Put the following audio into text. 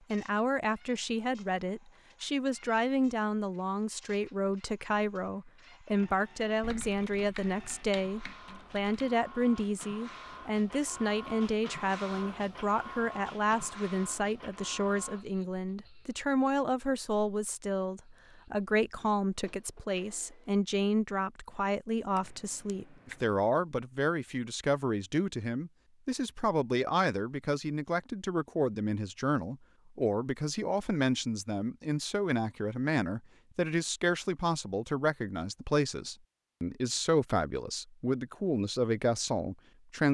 An hour after she had read it, she was driving down the long straight road to Cairo, embarked at Alexandria the next day, landed at Brindisi, and this night and day traveling had brought her at last within sight of the shores of England. The turmoil of her soul was stilled, a great calm took its place, and Jane dropped quietly off to sleep. There are but very few discoveries due to him. This is probably either because he neglected to record them in his journal, or because he often mentions them in so inaccurate a manner that it is scarcely possible to recognize the places. Is so fabulous, with the coolness of a Gascon,